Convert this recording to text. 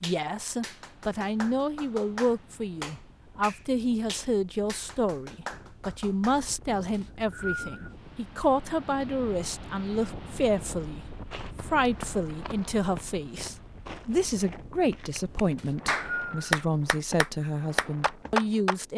Yes, but I know he will work for you after he has heard your story. But you must tell him everything. He caught her by the wrist and looked fearfully, frightfully into her face. This is a great disappointment, Mrs. Romsey said to her husband. Used